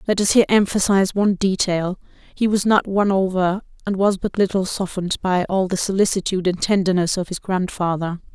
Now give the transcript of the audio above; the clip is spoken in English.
Let us here emphasize one detail. He was not won over, and was but little softened by all the solicitude and tenderness of his grandfather.